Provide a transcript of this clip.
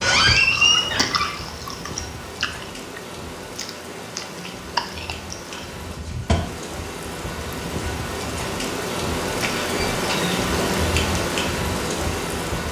(no speech)